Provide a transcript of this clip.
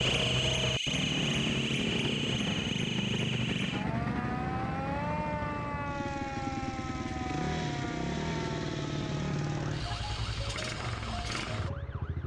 (no speech)